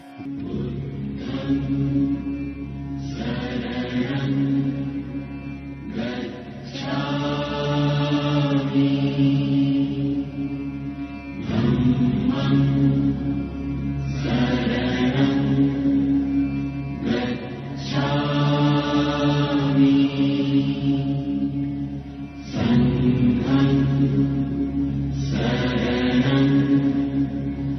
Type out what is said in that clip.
(no speech)